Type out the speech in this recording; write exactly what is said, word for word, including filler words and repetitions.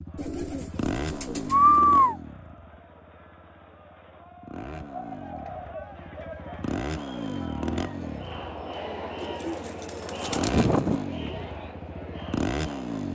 (no speech)